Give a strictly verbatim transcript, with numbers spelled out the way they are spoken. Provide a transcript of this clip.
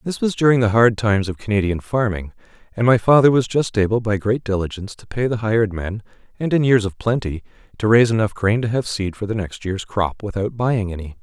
This was during the hard times of Canadian farming, and my father was just able by great diligence to pay the hired men, and in years of plenty, to raise enough grain to have seed for the next year's crop without buying any.